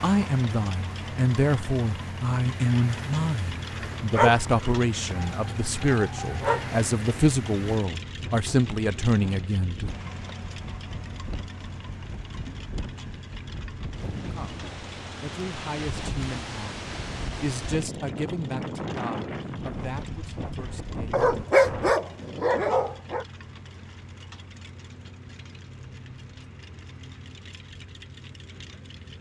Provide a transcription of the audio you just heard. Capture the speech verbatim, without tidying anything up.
I am thine, and therefore I am mine. The vast operation of the spiritual, as of the physical world, are simply a turning again to every highest human act is just a giving back to God of that which he first gave.